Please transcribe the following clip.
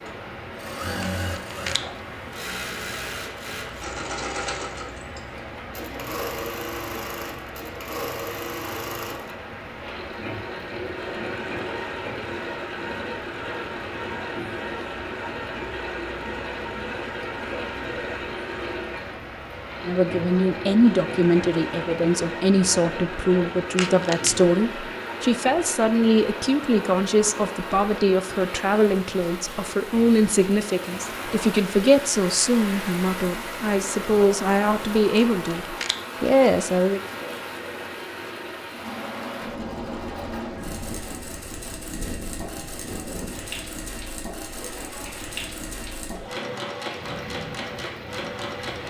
Never given you any documentary evidence of any sort to prove the truth of that story. She felt suddenly acutely conscious of the poverty of her traveling clothes, of her own insignificance. "If you can forget so soon," he muttered, "I suppose I ought to be able to." "Yes, I will."